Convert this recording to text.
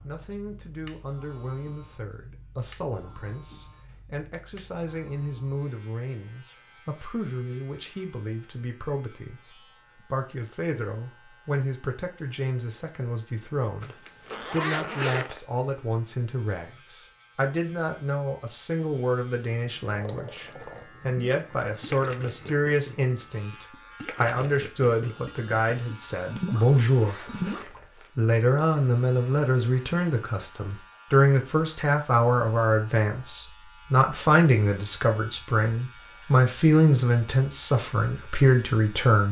Nothing to do under William III, a sullen prince, and exercising in his mode of reigning a prudery which he believed to be probity. Barkilphedro, when his protector James II was dethroned, did not lapse all at once into rags. I did not know a single word of the Danish language, and yet by a sort of mysterious instinct I understood what the guide had said. Bonjour. Later on the men of letters returned the custom. During the first half hour of our advance, not finding the discovered spring, my feelings of intense suffering appeared to return.